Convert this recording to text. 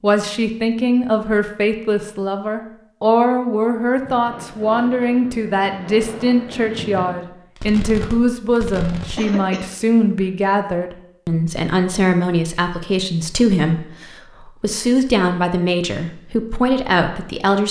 Was she thinking of her faithless lover, or were her thoughts wandering to that distant churchyard, into whose bosom she might soon be gathered? And unceremonious applications to him was soothed down by the major, who pointed out that the elder